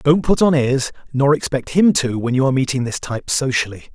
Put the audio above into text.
Don't put on airs, nor expect him to when you are meeting this type socially.